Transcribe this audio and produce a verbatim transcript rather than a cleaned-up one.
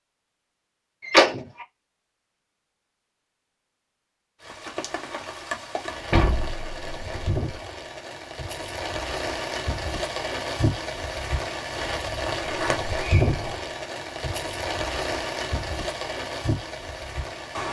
(no speech)